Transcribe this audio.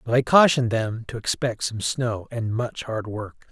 but I cautioned them to expect some snow and much hard work.